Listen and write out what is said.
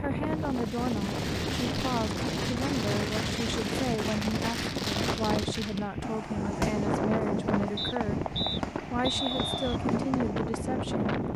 Her hand on the doorknob, she paused to wonder what she should say when he asked her why she had not told him of Anna's marriage when it occurred, why she had still continued the deception,